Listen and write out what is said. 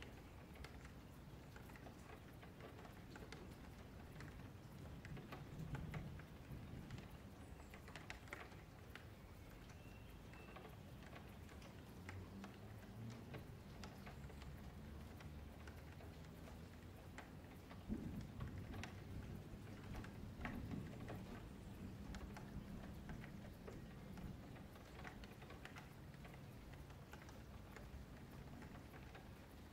(no speech)